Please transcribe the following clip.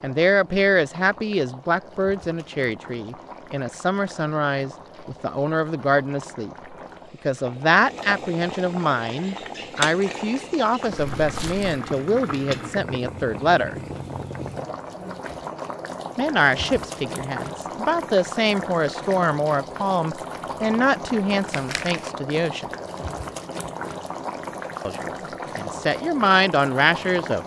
and there appear as happy as blackbirds in a cherry tree in a summer sunrise with the owner of the garden asleep. Because of that apprehension of mine, I refused the office of best man till Willoughby had sent me a third letter. Men are ship's figureheads, about the same for a storm or a calm, and not too handsome thanks to the ocean. And set your mind on rashers of